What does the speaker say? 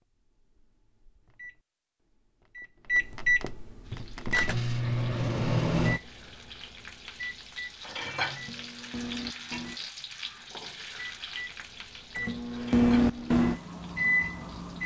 (no speech)